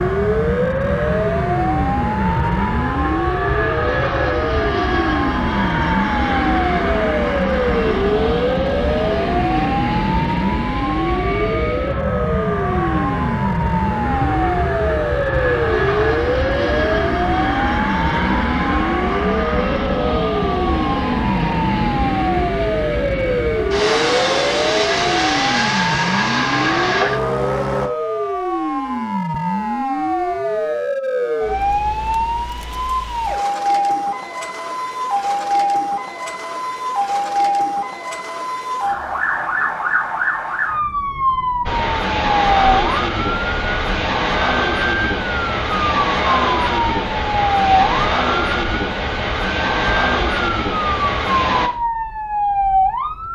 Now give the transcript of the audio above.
(no speech)